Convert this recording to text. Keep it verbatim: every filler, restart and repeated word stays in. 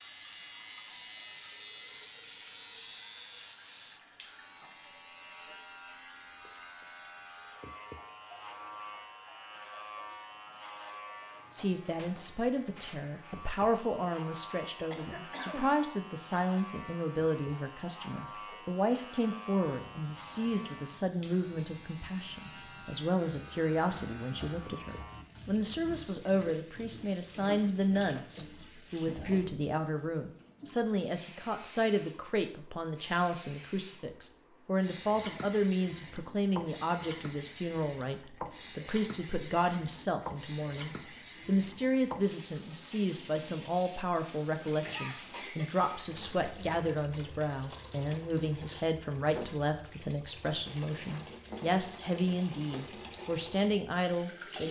Perceived that, in spite of the terror, a powerful arm was stretched over them. Surprised at the silence and immobility of her customer, the wife came forward and was seized with a sudden movement of compassion, as well as of curiosity when she looked at her. When the service was over, the priest made a sign to the nuns, who withdrew to the outer room. Suddenly, as he caught sight of the crape upon the chalice and the crucifix, for in default of other means of proclaiming the object of this funeral rite, the priest had put God himself into mourning, the mysterious visitant was seized by some all-powerful recollection, and drops of sweat gathered on his brow, and, moving his head from right to left with an expressive motion. Yes, heavy indeed, for standing idle,